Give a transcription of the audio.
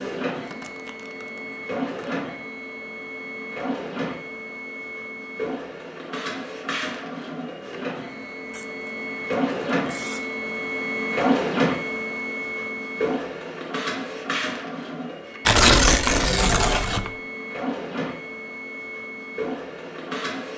(no speech)